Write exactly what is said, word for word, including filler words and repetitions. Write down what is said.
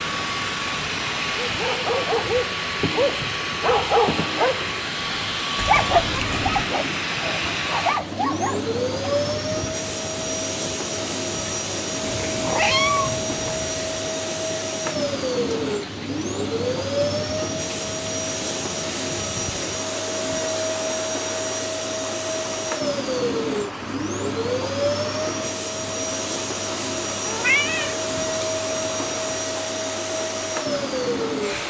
(no speech)